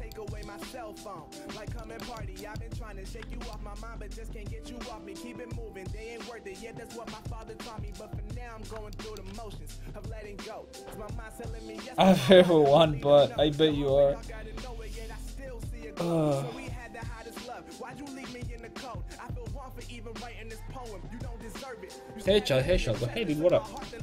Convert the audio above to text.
Take away my cell phone, like come and party. I've been trying to shake you off my mind, but just can't get you off me. Keep it moving, they ain't worth it. Yeah, that's what my father taught me. But for now, I'm going through the motions of letting go. My mind's telling me yes. I've ever won, but I bet you are. So we had the hottest love. Why'd you leave me in the cold? I feel wrong for even writing this poem. You don't deserve it. Hey, Chad. Hey, Shell. Hey, dude, what up?